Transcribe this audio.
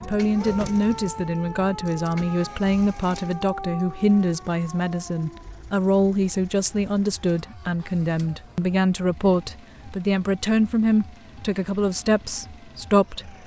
Napoleon did not notice that in regard to his army he was playing the part of a doctor who hinders by his medicine, a role he so justly understood and condemned. He began to report, but the Emperor turned from him, took a couple of steps, stopped,